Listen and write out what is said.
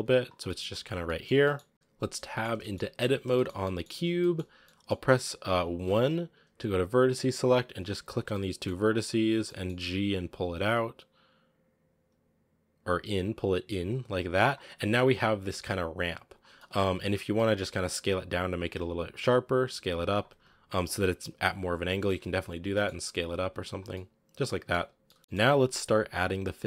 bit, so it's just kind of right here. Let's tab into edit mode on the cube. I'll press 1 to go to vertices select and just click on these 2 vertices and G and pull it out. Or pull it in like that. And now we have this kind of ramp. And if you want to just kind of scale it down to make it a little bit sharper, scale it up so that it's at more of an angle, you can definitely do that and scale it up or something, just like that. Now let's start adding the